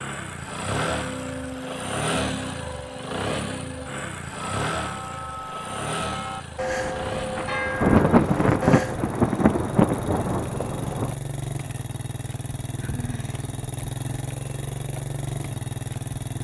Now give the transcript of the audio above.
(no speech)